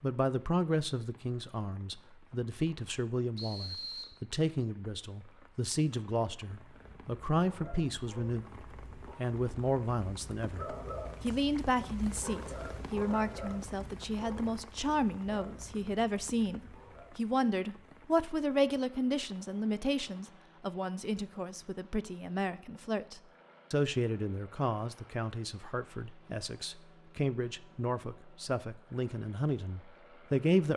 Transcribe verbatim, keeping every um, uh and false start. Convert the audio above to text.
But by the progress of the king's arms, the defeat of Sir William Waller, the taking of Bristol, the siege of Gloucester, a cry for peace was renewed, and with more violence than ever. He leaned back in his seat. He remarked to himself that she had the most charming nose he had ever seen. He wondered what were the regular conditions and limitations of one's intercourse with a pretty American flirt. Associated in their cause, the counties of Hertford, Essex, Cambridge, Norfolk, Suffolk, Lincoln, and Huntingdon, they gave the